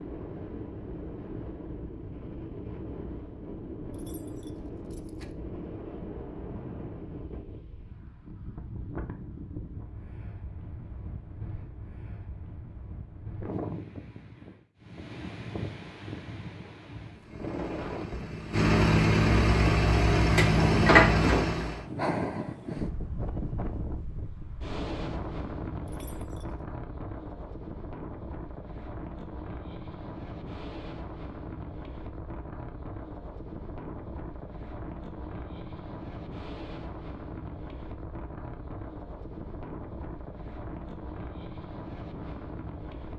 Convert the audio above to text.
(no speech)